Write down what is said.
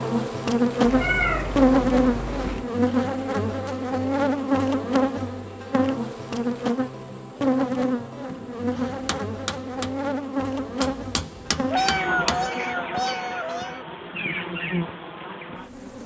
(no speech)